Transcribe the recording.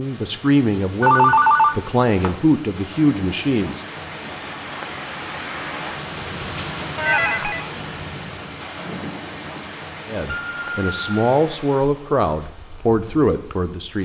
The screaming of women, the clang and hoot of the huge machines. And a small swirl of crowd poured through it toward the street.